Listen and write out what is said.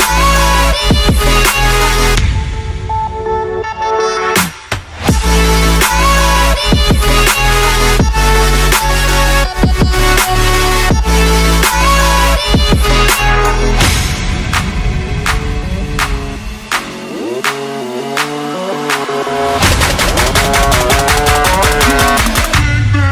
(no speech)